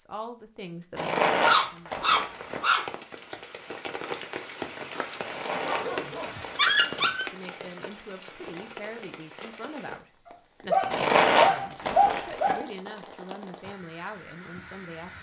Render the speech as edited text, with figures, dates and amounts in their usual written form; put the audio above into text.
It's all the things that to make them into a pretty, fairly decent runabout. Nothing really enough to run the family out in when somebody asks